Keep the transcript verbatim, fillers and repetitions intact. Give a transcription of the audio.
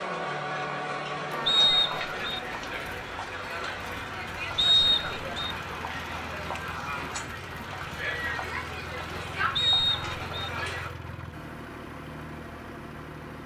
(no speech)